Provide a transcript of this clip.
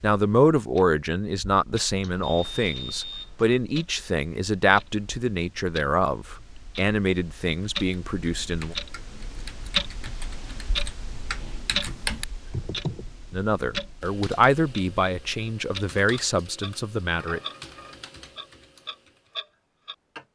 Now the mode of origin is not the same in all things, but in each thing is adapted to the nature thereof, animated things being produced in another, or would either be by a change of the very substance of the matter